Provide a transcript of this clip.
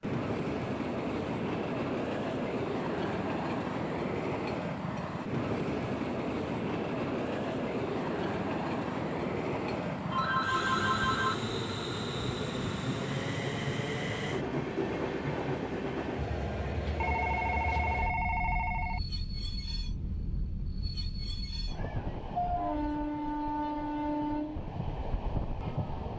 (no speech)